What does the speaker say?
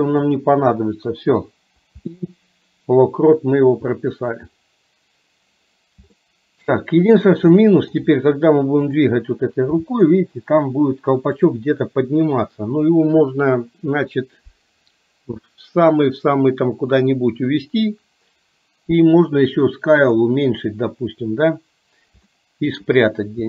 нам не понадобится. Все. Полукрот мы его прописали. Так, единственное, что минус теперь, когда мы будем двигать вот этой рукой, видите, там будет колпачок где-то подниматься. Но его можно, значит, в самый там куда-нибудь увести. И можно еще скайл уменьшить, допустим, да, и спрятать где-нибудь.